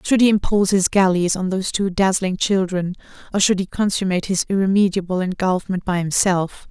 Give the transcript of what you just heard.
Should he impose his galleys on those two dazzling children, or should he consummate his irremediable engulfment by himself?